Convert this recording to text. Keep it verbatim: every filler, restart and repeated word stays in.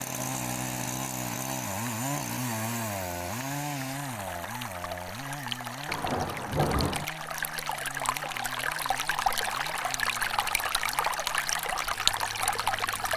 (no speech)